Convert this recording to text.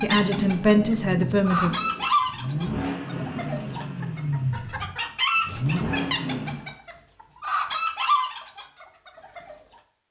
The adjutant bent his head affirmative.